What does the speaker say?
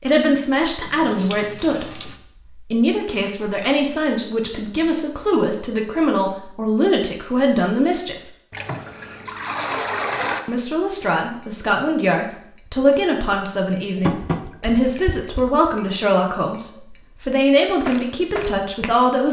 It had been smashed to atoms where it stood. In neither case were there any signs which could give us a clue as to the criminal or lunatic who had done the mischief. Mr. Lestrade, of Scotland Yard, to look in upon us of an evening, and his visits were welcome to Sherlock Holmes, for they enabled him to keep in touch with all that was